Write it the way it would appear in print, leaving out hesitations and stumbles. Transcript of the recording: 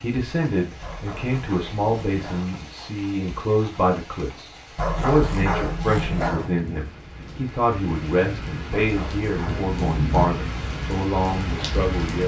He descended and came to a small basin sea enclosed by the cliffs. There was nature freshening within him. He thought he would rest and bathe here before going farther. So along the struggle